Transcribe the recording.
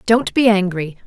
Don't be angry.